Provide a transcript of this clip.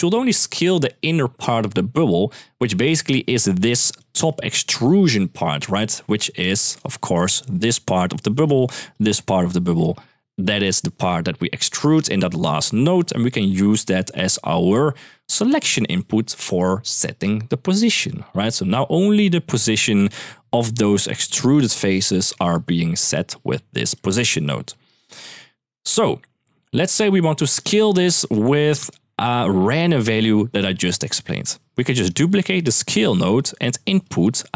should only scale the inner part of the bubble, which basically is this top extrusion part, right? Which is, of course, this part of the bubble, this part of the bubble. That is the part that we extrude in that last node, and we can use that as our selection input for setting the position, right? So now only the position of those extruded faces are being set with this position node. So let's say we want to scale this with a random value that I just explained. We can just duplicate the scale node and input